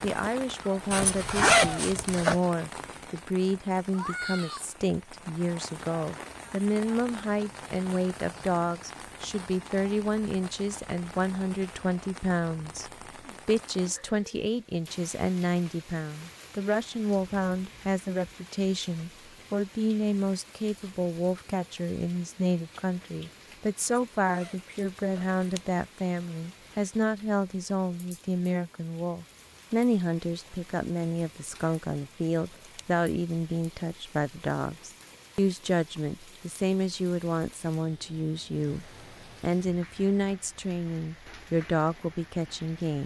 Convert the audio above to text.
The Irish Wolfhound of history is no more, the breed having become extinct years ago. The minimum height and weight of dogs should be 31 inches and 120 pounds. Bitches 28 inches and 90 pounds. The Russian Wolfhound has a reputation for being a most capable wolf catcher in his native country, but so far the purebred hound of that family has not held his own with the American wolf. Many hunters pick up many of the skunk on the field without even being touched by the dogs. Use judgment, the same as you would want someone to use you, and in a few nights' training, your dog will be catching game.